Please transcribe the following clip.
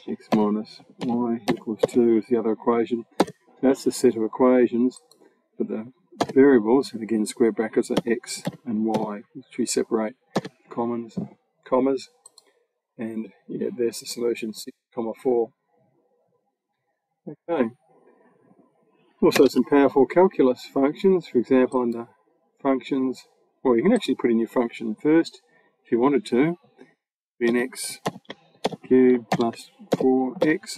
x minus y equals 2 is the other equation. That's the set of equations, but the variables, and again square brackets, are x and y, which we separate commas, and yeah, there's the solution, 6,4. Okay. Also some powerful calculus functions, for example under functions, well you can actually put in your function first if you wanted to, then x cubed plus 4x